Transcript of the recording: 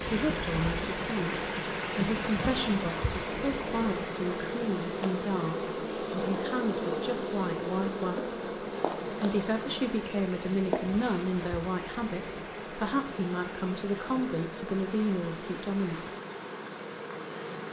He looked almost a saint, and his confession box was so quiet and clean and dark, and his hands were just like white wax. And if ever she became a Dominican nun in their white habit, perhaps he might come to the convent for the novena of St. Dominic.